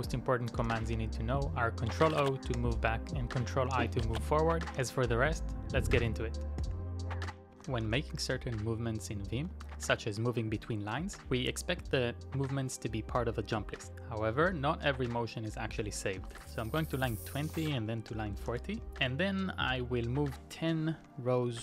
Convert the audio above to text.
Most important commands you need to know are Ctrl-O to move back and Ctrl-I to move forward. As for the rest, let's get into it. When making certain movements in Vim, such as moving between lines, we expect the movements to be part of a jump list. However, not every motion is actually saved. So I'm going to line 20 and then to line 40, and then I will move 10 rows